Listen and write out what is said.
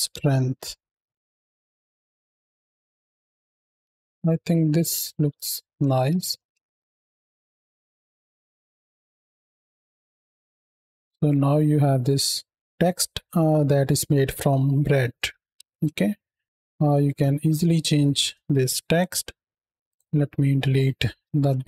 strength. I think this looks nice. So now you have this text that is made from bread. Okay, you can easily change this text. Let me delete the